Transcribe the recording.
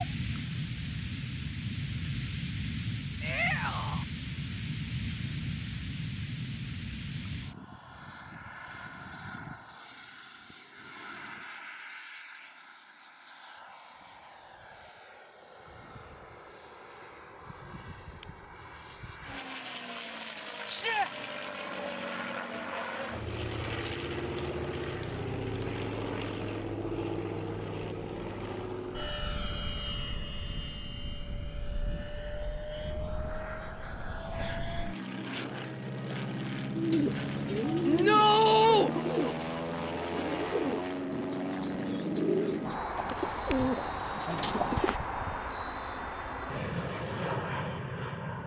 Shit! No!